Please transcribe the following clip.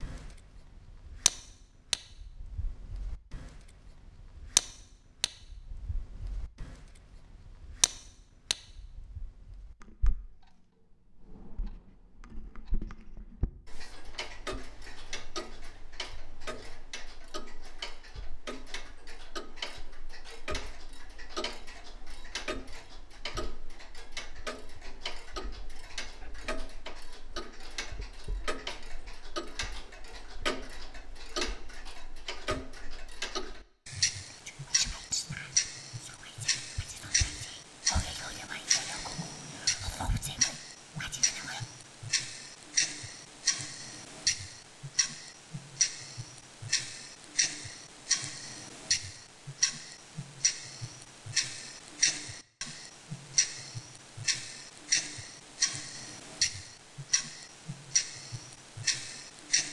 (no speech)